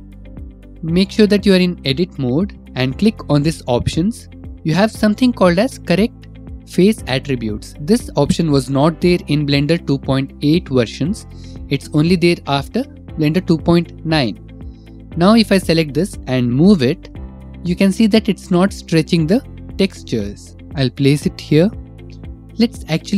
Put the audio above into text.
Make sure that you are in edit mode and click on this options. You have something called as correct face attributes. This option was not there in Blender 2.8 versions. It's only there after Blender 2.9. Now if I select this and move it, you can see that it's not stretching the textures. I'll place it here. Let's actually